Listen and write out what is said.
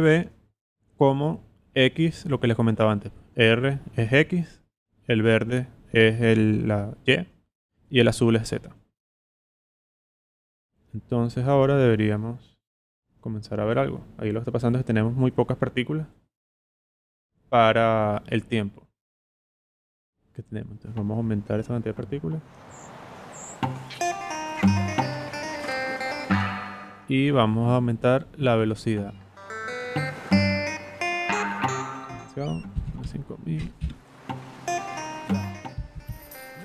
ve como X, lo que les comentaba antes. R es X, el verde es la Y y el azul es Z. Entonces ahora deberíamos comenzar a ver algo. Ahí lo que está pasando es que tenemos muy pocas partículas para el tiempo que tenemos. Entonces vamos a aumentar esa cantidad de partículas. Y vamos a aumentar la velocidad. 5000.